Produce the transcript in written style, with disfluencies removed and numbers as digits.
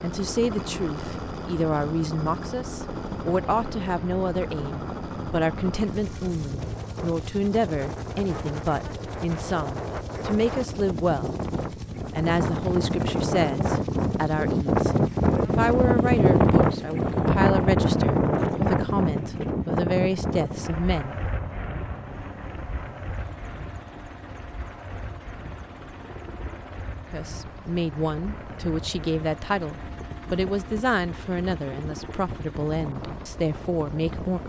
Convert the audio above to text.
And to say the truth, either our reason mocks us, or it ought to have no other aim, but our contentment only, nor to endeavour anything but, in sum, to make us live well, and as the Holy Scripture says, at our ease. If I were a writer of books, I would compile a register, with a comment of the various deaths of men. Made one, to which she gave that title, but it was designed for another and less profitable end. Therefore make more